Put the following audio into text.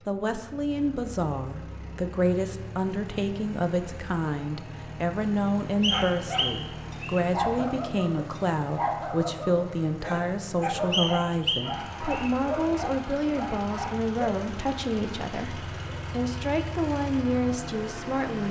The Wesleyan Bazaar, the greatest undertaking of its kind ever known in Bursley, gradually became a cloud which filled the entire social horizon. Put marbles or billiard balls in a row touching each other, and strike the one nearest you smartly